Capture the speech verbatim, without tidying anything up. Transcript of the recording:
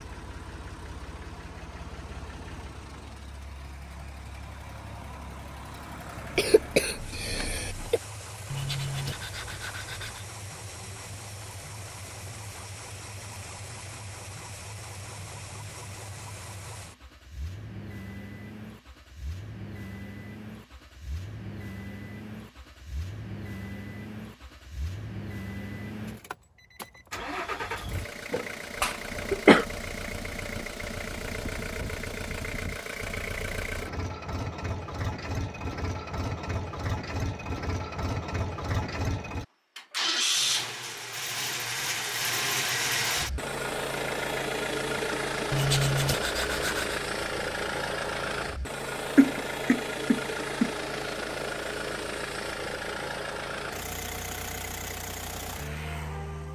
(no speech)